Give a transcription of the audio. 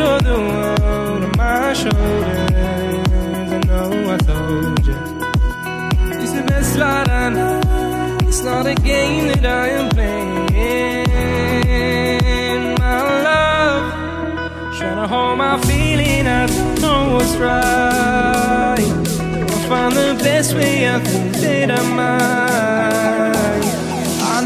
You're the world on my shoulders. I know I told you it's the best life I know. It's not a game that I am playing. My love, trying to hold my feeling, I don't know what's right. I'll find the best way, I think that I might.